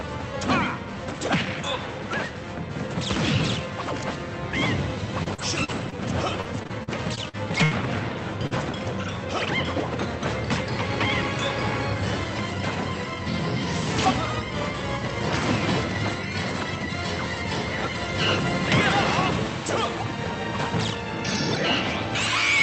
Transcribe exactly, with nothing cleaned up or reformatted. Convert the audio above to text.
(no speech)